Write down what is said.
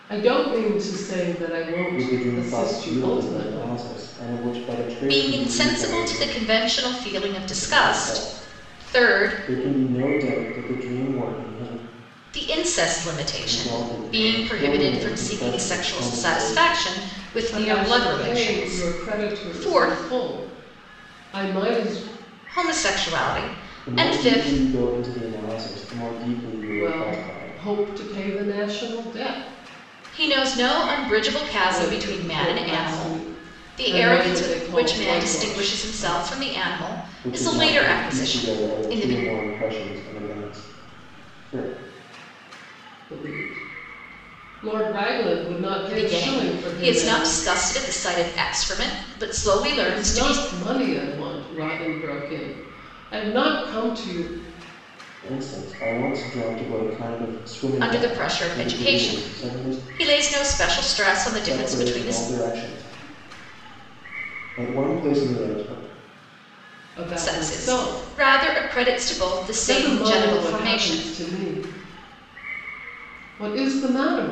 I don't mean to say that I won't assist you ultimately. Being insensible to the conventional feeling of disgust. Third, there can be no doubt that the dream working the incest limitation, being prohibited from seeking sexual satisfaction with near blood relations. Fourth, homosexuality. And fifth, hope to pay the national debt. He knows no unbridgeable chasm between man and animal. The arrogance with which man distinguishes himself from the animal is a later acquisition. In the beginning. Lord Raglan would not get a shilling for him. He is not disgusted at the sight of excrement, but slowly learns to be... It's not money I want, Rodney broke in. I have not come to... For instance, I once dreamt about a kind of swimming... Under the pressure of education. He lays no special stress on the difference between his... At one place in the sexes. Rather accredits to both the same genital formation. What is the matter?